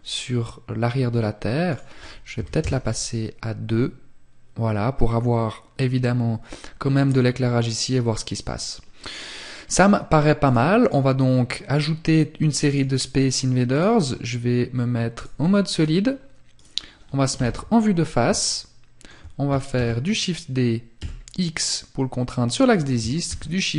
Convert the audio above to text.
sur l'arrière de la Terre. Je vais peut-être la passer à 2. Voilà, pour avoir évidemment quand même de l'éclairage ici et voir ce qui se passe. Ça me paraît pas mal. On va donc ajouter une série de Space Invaders. Je vais me mettre en mode solide. On va se mettre en vue de face. On va faire du Shift D, X pour le contraindre sur l'axe des X, du Shift